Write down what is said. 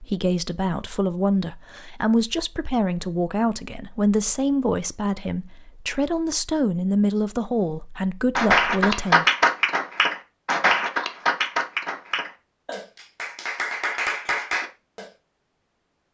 He gazed about, full of wonder, and was just preparing to walk out again when the same voice bade him tread on the stone in the middle of the hall, and good luck will attend.